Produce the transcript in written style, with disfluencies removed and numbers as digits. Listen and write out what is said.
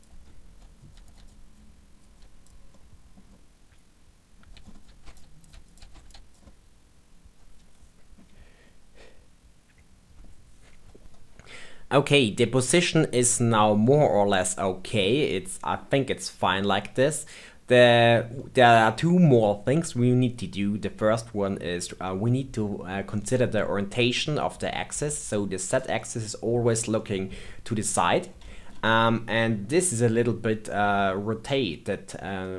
Okay, the position is now more or less okay. I think it's fine like this. There are two more things we need to do. The first one is we need to consider the orientation of the axis. So the z-axis is always looking to the side. And this is a little bit rotated